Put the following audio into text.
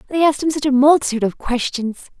They asked him such a multitude of questions.